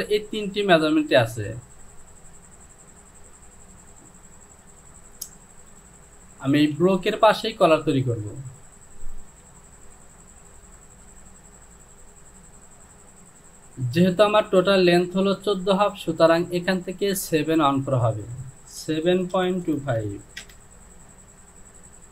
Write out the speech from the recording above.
এই তিনটি মেজারমেন্টে আছে। আমি এই ব্লকের পাশেই কলার তৈরি করব। যেহেতু আমার টোটাল লেন্থ হলো 14.5, সুতরাং এখান থেকে 7 অন করা হবে, 7.25।